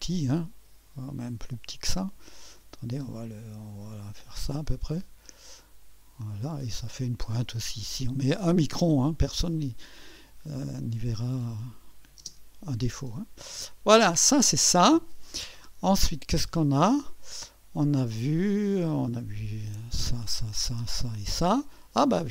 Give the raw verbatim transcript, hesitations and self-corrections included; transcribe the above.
petit, hein, même plus petit que ça. Attendez, on va, le, on va faire ça à peu près. Voilà, et ça fait une pointe aussi. Si on met un micron, hein, personne n'y euh, n'y verra un défaut. Hein. Voilà, ça c'est ça. Ensuite, qu'est-ce qu'on a? On a vu, on a vu ça, ça, ça, ça et ça. Ah bah